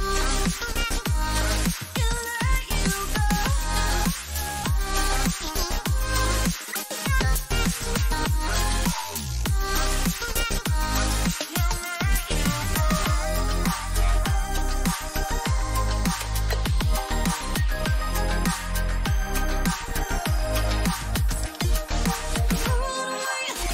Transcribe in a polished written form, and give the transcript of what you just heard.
(no speech)